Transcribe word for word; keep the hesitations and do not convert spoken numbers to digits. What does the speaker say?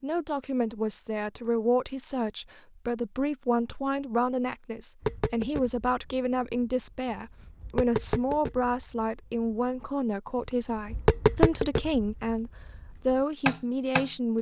No document was there to reward his search but the brief one twined round the necklace, and he was about giving up in despair when a small brass slide in one corner caught his eye. Sent to the king, and, though his mediation